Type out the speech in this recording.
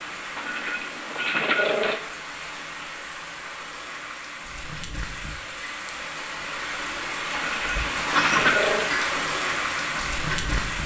(no speech)